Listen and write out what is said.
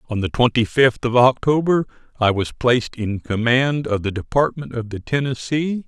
On the 25th of October, I was placed in command of the Department of the Tennessee